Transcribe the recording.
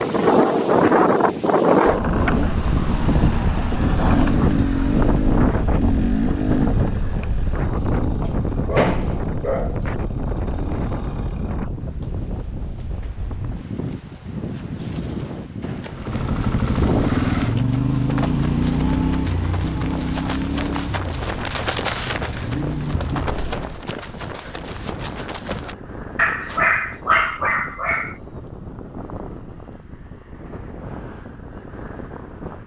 (no speech)